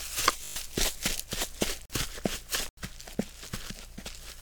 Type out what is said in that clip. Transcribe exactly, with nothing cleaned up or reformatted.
(no speech)